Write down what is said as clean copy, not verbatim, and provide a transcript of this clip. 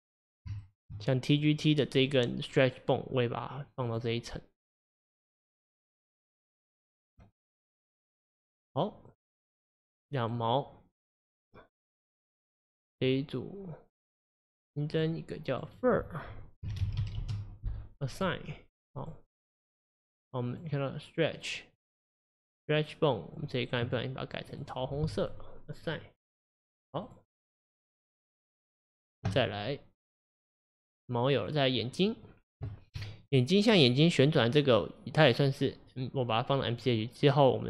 像 TGT 的这根 stretch bone， 我也把它放到这一层。好，2毛这一组新增一个叫 fur assign。好，我们看到 stretch bone， 我们这里刚才不小心把它改成桃红色 assign。好，再来。 毛有了，再来眼睛，像眼睛旋转这个，它也算是，我把它放到 MCH 之后，我们